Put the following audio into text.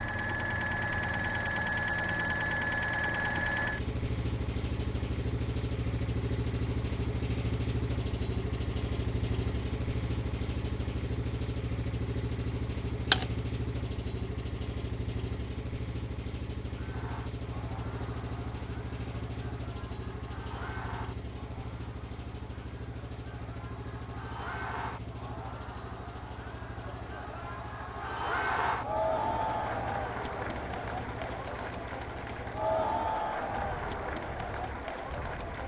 (no speech)